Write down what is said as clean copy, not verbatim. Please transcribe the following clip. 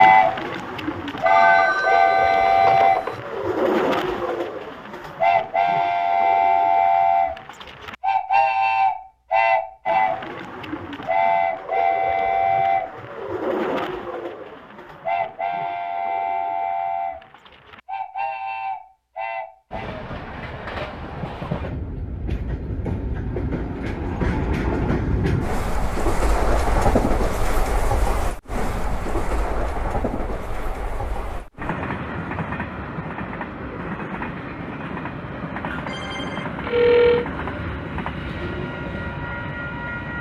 (no speech)